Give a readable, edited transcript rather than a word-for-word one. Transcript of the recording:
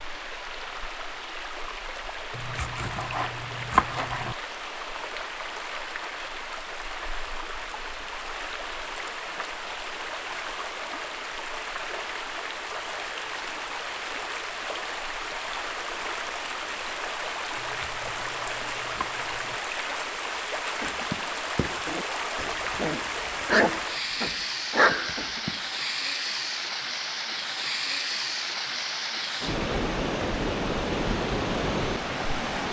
(no speech)